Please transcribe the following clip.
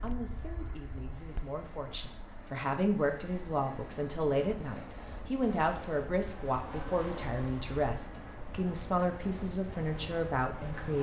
On the third evening he was more fortunate, for having worked at his law books until late at night, he went out for a brisk walk before retiring to rest, looking the smaller pieces of furniture about and creating